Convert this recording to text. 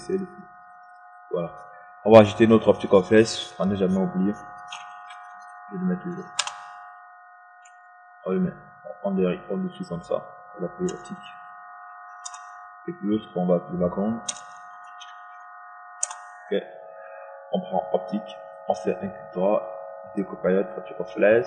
C'est le fil. Voilà. On va ajouter notre optique en face. On ne jamais oublier. Je vais le mettre toujours. On le met en derrière, en dessus comme ça. On va appeler optique. Et puis l'autre, on va appeler background. Ok. On prend optique. On fait un clic droit. Découpage, optique en flash.